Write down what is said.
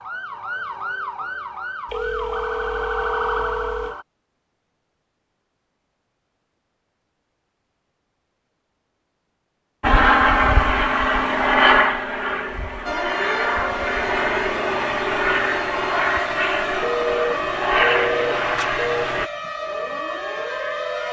(no speech)